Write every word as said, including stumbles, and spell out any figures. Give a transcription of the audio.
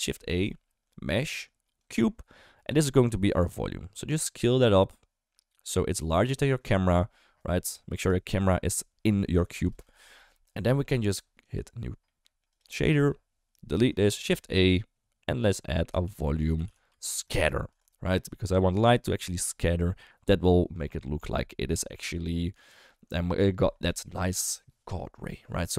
Shift A, Mesh, Cube, and this is going to be our volume. So just scale that up so it's larger than your camera, right? Make sure your camera is in your cube. And then we can just hit new shader, delete this, Shift A, and let's add a volume scatter, right? Because I want light to actually scatter. That will make it look like it is actually, and we got that nice God ray, right? So